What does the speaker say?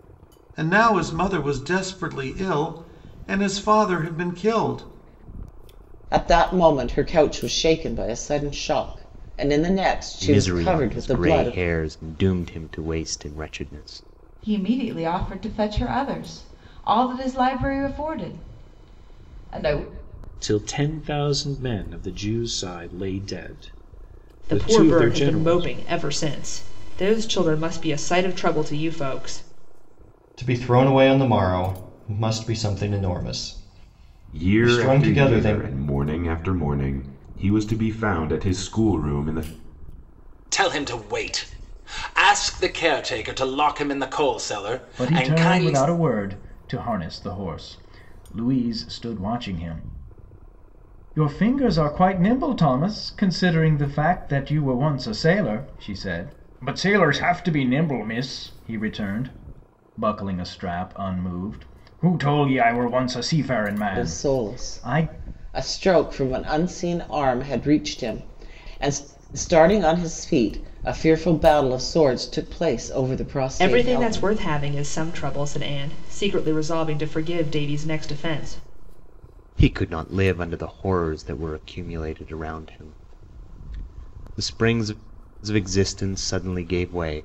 And now his mother was desperately ill, and his father had been killed. At that moment her couch was shaken by a sudden shock, and in the next she was covered with the blood. Grey hairs doomed him to waste in wretchedness. He immediately offered to fetch her others, all that his library afforded. Till 10,000 men of the Jews' side lay dead. The poor bird has been moping ever since. Those children must be a sight of trouble to you folks. To be thrown away on the morrow must be something enormous. Year after year and morning after morning, he was to be found at his schoolroom in the... Tell him to wait. Ask the caretaker to lock him in the coal cellar. But he turned without a word to harness the horse. Louise stood watching him. Your fingers are quite nimble, Thomas, considering the fact that you were once a sailor, she said. But sailors have to be nimble, miss, he returned, buckling a strap unmoved. Who told ye I were once a seafaring man? The solace. A stroke from an unseen arm had reached him, and starting on his feet, a fearful battle of swords took place over the prostrate Everything helmet. That's worth having is some trouble, said Anne, secretly resolving to forgive Davy's next offense. He could not live under the horrors that were accumulated around him. The springs of existence suddenly gave way.